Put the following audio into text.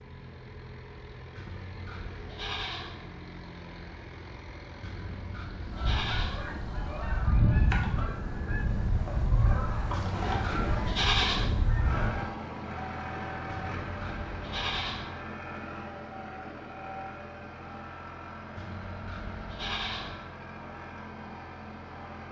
(no speech)